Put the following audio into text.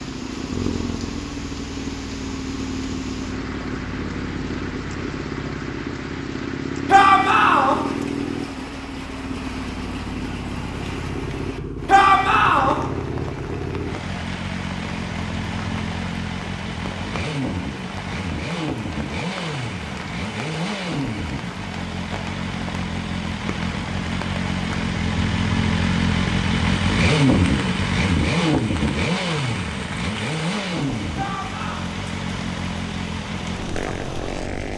(no speech)